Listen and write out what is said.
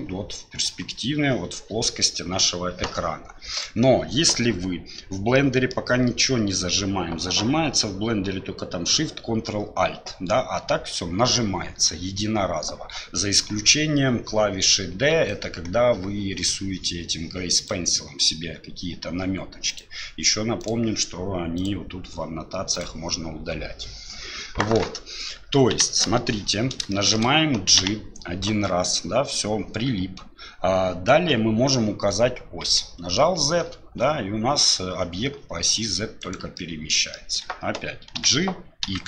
вот в перспективе, вот в плоскости нашего экрана. Но если вы в блендере пока ничего не зажимаем, зажимается в блендере только там Shift, Ctrl, Alt, да, а так все нажимается единоразово. За исключением клавиши D, это когда вы рисуете этим Grace Pencil себе какие-то наметочки. Еще напомним, что они вот тут в аннотациях можно удалять. Вот, то есть, смотрите, нажимаем G один раз, да, все, прилип. Далее мы можем указать ось. Нажал Z, да, и у нас объект по оси Z только перемещается. Опять G, X.